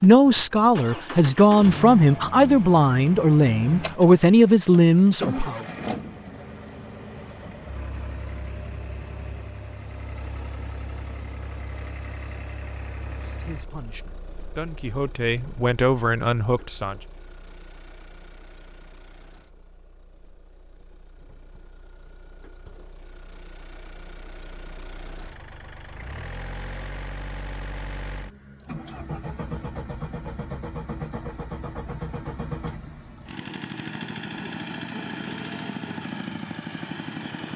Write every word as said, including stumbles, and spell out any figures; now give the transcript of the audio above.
No scholar has gone from him either blind or lame, or with any of his limbs or powers. His punishment. Don Quixote went over and unhooked Sancho.